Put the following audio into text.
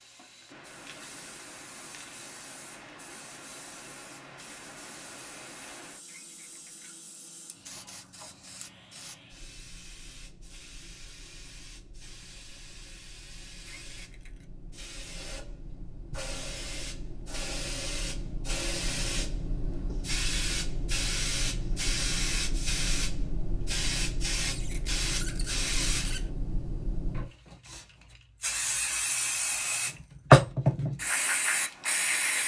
(no speech)